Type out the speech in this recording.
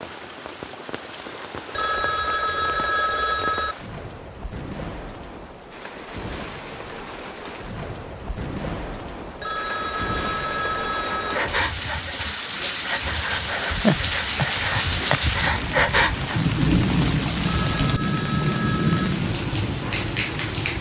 (no speech)